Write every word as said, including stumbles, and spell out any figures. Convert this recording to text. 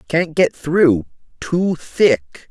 can't get through. Too thick.